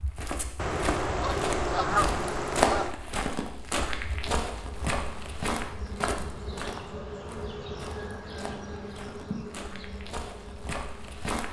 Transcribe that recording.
(no speech)